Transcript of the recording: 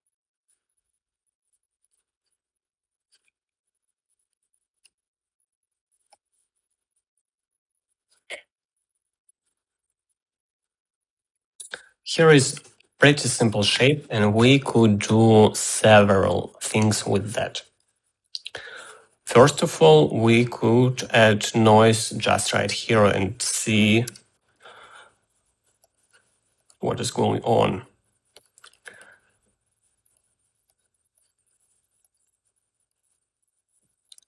Here is pretty simple shape, and we could do several things with that. First of all, we could add noise just right here and see what is going on.